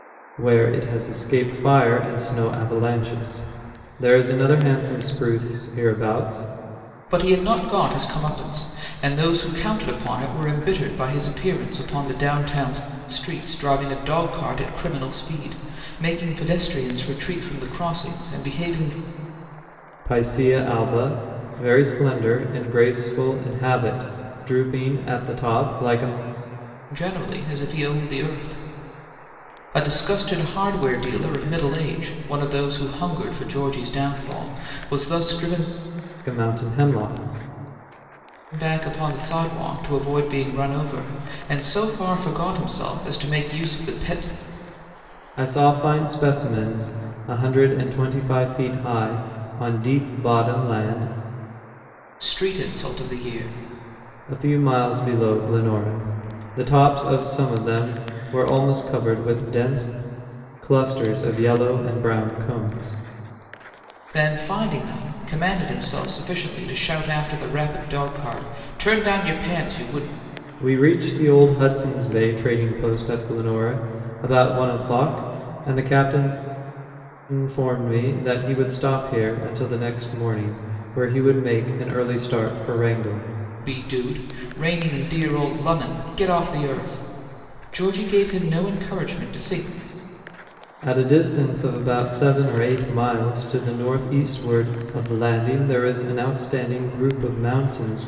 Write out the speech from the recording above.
where it has escaped fire and snow avalanches. There is another handsome spruce hereabouts. But he had not got his comeuppance, and those who counted upon it were embittered by his appearance upon the downtown streets, driving a dog-cart at criminal speed, making pedestrians retreat from the crossings, and behaving... Picea alba, very slender and graceful in habit, drooping at the top like a... generally as if he owned the earth. A disgusted hardware dealer of middle age, one of those who hungered for Georgie's downfall, was thus driven... a mountain hemlock. Back upon the sidewalk to avoid being run over, and so far forgot himself as to make use of the pit. I saw fine specimens 125 feet high on deep bottom land. Street insult of the year. A few miles below Glenora. The tops of some of them were almost covered with dense clusters of yellow and brown cones. Then, finding them, commanded himself sufficiently to shout after the rapid dog-cart, "Turn down your pants, you wouldn't." We reached the old Hudson's Bay trading post at Glenora about 1 o'clock, and the captain informed me that he would stop here until the next morning, where he would make an early start for Wrangell. Be dude, reigning in dear old London, get off the earth. Georgie gave him no encouragement to think. At a distance of about 7 or 8 miles to the northeastward of the landing, there is an outstanding group of mountains